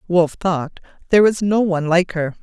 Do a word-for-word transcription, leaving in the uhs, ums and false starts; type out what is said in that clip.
Wolf thought there was no one like her.